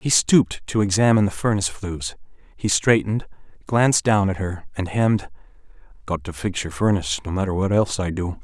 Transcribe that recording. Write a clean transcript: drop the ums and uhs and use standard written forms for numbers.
He stooped to examine the furnace flues. He straightened, glanced down at her, and hemmed, "Got to fix your furnace, no matter what else I do."